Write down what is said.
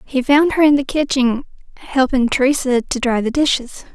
He found her in the kitchen, helping Teresa to dry the dishes.